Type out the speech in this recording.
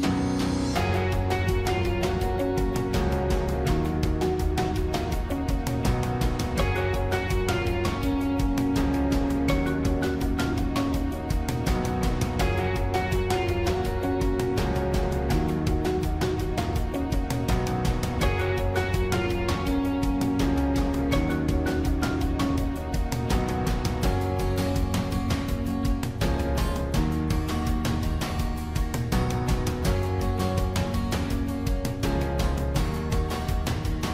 (no speech)